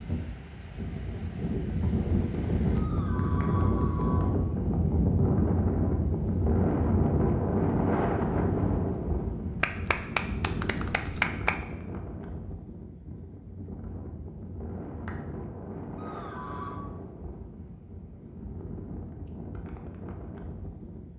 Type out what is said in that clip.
(no speech)